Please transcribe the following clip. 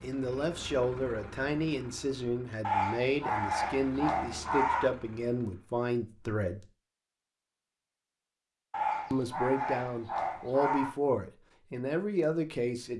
In the left shoulder, a tiny incision had been made and the skin neatly stitched up again with fine thread. You must break down all before it. In every other case, it